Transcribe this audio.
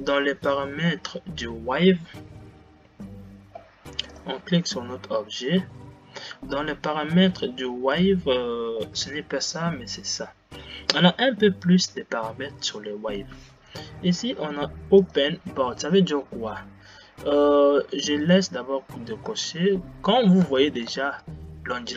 Dans les paramètres du Wave, on clique sur notre objet. Dans les paramètres du Wave, ce n'est pas ça, mais c'est ça. On a un peu plus de paramètres sur le Wave. Ici, on a Open Board. Ça veut dire quoi? Je laisse d'abord de cocher. Quand vous voyez déjà l'ondulation,